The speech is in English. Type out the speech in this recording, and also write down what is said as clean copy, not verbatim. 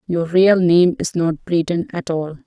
Your real name is not Breeden at all.